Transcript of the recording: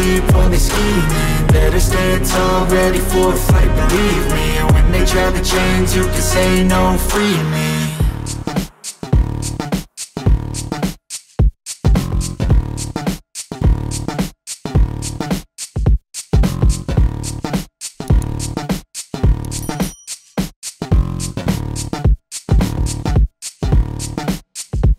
keep on me scheming. Better stand tall, ready for a fight, believe me. And when they try to change, you can say no, free me.